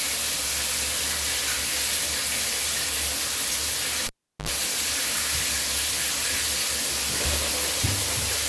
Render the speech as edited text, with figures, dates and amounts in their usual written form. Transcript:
(no speech)